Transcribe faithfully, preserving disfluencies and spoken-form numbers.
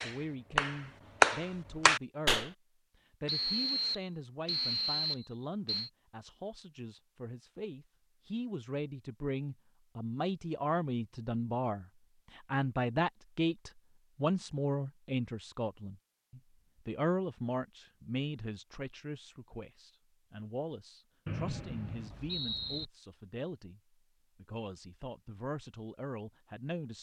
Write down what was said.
a weary king then told the Earl that if he would send his wife and family to London as hostages for his faith, he was ready to bring a mighty army to Dunbar, and by that gate once more enter Scotland. The Earl of March made his treacherous request, and Wallace, trusting his vehement oaths of fidelity, because he thought the versatile Earl had now discovered